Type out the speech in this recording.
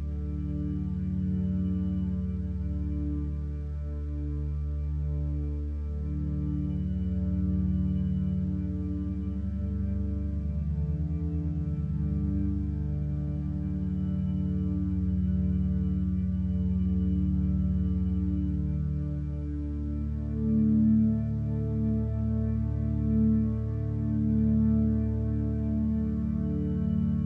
(no speech)